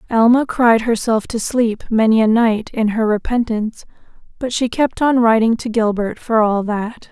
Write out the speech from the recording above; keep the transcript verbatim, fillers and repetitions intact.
Alma cried herself to sleep many a night in her repentance, but she kept on writing to Gilbert for all that.